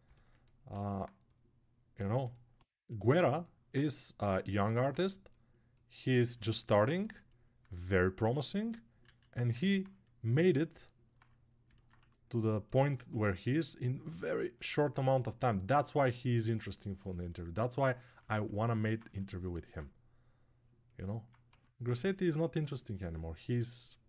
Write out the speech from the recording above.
Guerra is a young artist. He is just starting, very promising, and he made it to the point where he is in very short amount of time. That's why he is interesting for the interview. That's why I want to make interview with him. Grassetti is not interesting anymore. He's